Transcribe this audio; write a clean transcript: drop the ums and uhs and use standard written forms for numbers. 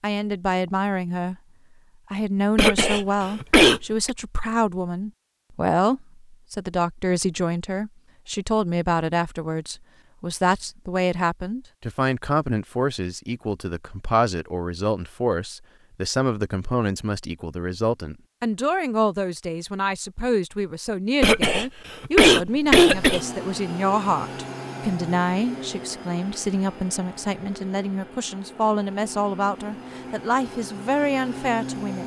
I ended by admiring her. I had known her so well. She was such a proud woman. "Well," said the doctor as he joined her. She told me about it afterwards. Was that the way it happened? To find competent forces equal to the composite or resultant force, the sum of the components must equal the resultant. And during all those days when I supposed we were so near together, you showed me nothing of this that was in your heart. "Can deny," she exclaimed, sitting up in some excitement and letting her cushions fall in a mess all about her, "that life is very unfair to women.